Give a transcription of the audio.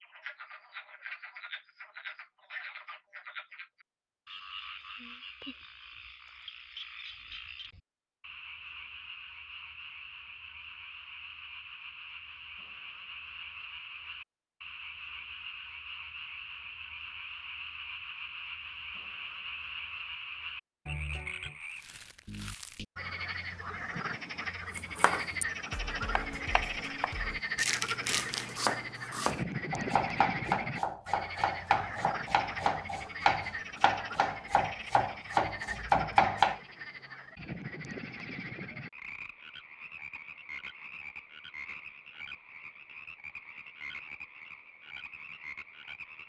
(no speech)